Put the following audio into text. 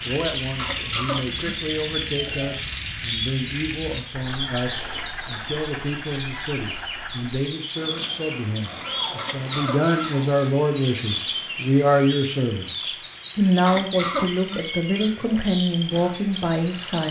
go at once, and he may quickly overtake us and bring evil upon us and kill the people of the city. And David's servant said to him, it shall be done as our Lord wishes. We are your servants. He now was to look at the little companion walking by his side.